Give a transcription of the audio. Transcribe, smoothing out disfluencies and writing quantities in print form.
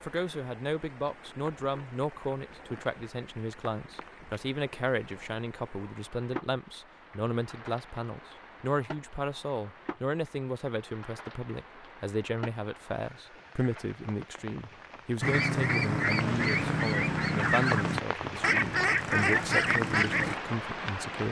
Fregoso had no big box, nor drum, nor cornet to attract the attention of his clients, not even a carriage of shining copper with resplendent lamps and ornamented glass panels, nor a huge parasol, nor anything whatever to impress the public, as they generally have at fairs. Primitive in the extreme, he was going to take with him a numerous following and abandon himself to the streets under acceptable conditions of comfort and security.